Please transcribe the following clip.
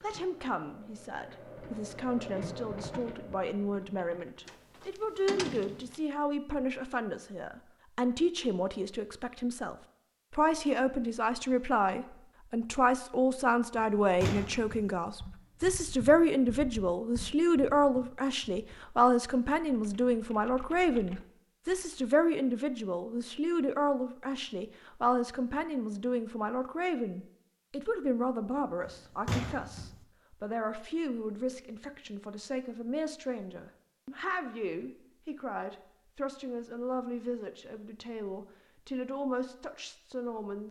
"Let him come," he said, with his countenance still distorted by inward merriment. "It will do him good to see how we punish offenders here, and teach him what he is to expect himself." Twice he opened his eyes to reply, and twice all sounds died away in a choking gasp. "This is the very individual who slew the Earl of Ashley while his companion was doing for my Lord Craven. This is the very individual who slew the Earl of Ashley while his companion was doing for my Lord Craven. It would have been rather barbarous, I confess, but there are few who would risk infection for the sake of a mere stranger." "Have you?" he cried, thrusting his unlovely visage over the table till it almost touched Sir Norman's.